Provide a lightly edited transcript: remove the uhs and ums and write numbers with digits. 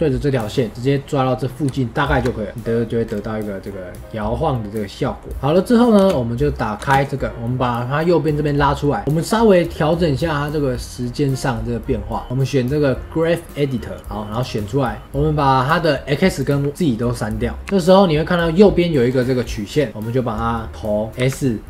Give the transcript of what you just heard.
顺着这条线直接抓到这附近大概就可以了，你就会得到一个这个摇晃的这个效果。好了之后呢，我们就打开这个，我们把它右边这边拉出来，我们稍微调整一下它这个时间上这个变化。我们选这个 Graph Editor， 好，然后选出来，我们把它的 X 跟 Z 都删掉。这时候你会看到右边有一个这个曲线，我们就把它投 S